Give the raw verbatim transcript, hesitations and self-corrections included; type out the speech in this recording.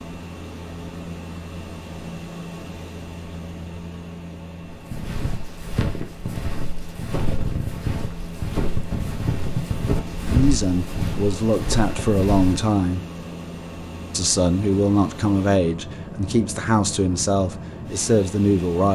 Reason was looked at for a long time. The son who will not come of age and keeps the house to himself, it serves the noodle right.